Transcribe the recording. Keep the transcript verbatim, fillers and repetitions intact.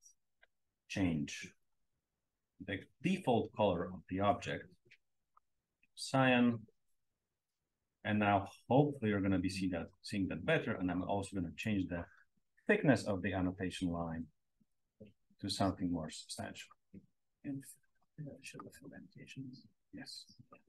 change the default color of the object, cyan. And now hopefully you're going to be see that, seeing that better. And I'm also going to change the thickness of the annotation line to something more substantial. And show the field annotations. Yes.